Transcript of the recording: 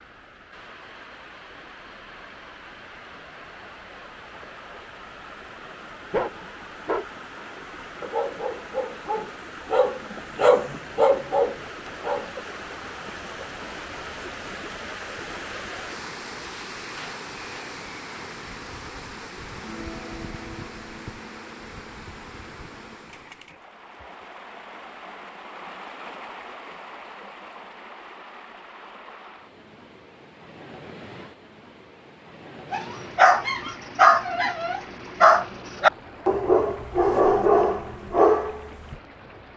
(no speech)